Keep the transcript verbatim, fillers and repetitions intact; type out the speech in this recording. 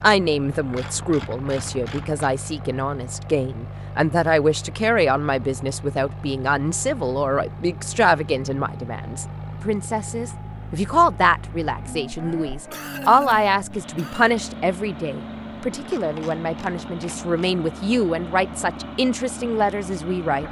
I named them with scruple, monsieur, because I seek an honest gain, and that I wish to carry on my business without being uncivil or extravagant in my demands. Princesses, if you call that relaxation, Louise, all I ask is to be punished every day, particularly when my punishment is to remain with you and write such interesting letters as we write.